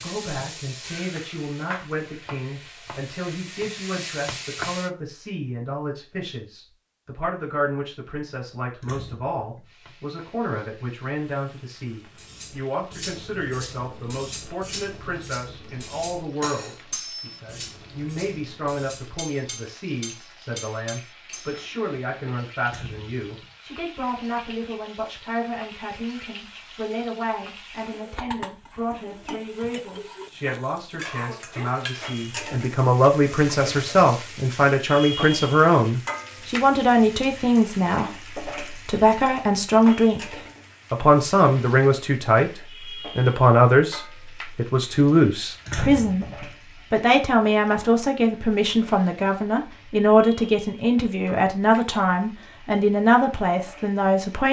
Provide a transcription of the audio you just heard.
Go back and say that you will not wed the king until he gives you a dress the colour of the sea and all its fishes." The part of the garden which the princess liked most of all was a corner of it which ran down to the sea. "You ought to consider yourself the most fortunate princess in all the world," he said. "You may be strong enough to pull me into the sea," said the lamb, "but surely I can run faster than you." She did brighten up a little when Botchkova and Kartinkin were led away, and an attendant brought her 3 roubles. She had lost her chance to come out of the sea and become a lovely princess herself and find a charming prince of her own. She wanted only 2 things now: tobacco and strong drink. Upon some the ring was too tight, and upon others it was too loose. Prison. But they tell me I must also get permission from the governor in order to get an interview at another time and in another place than those appointed.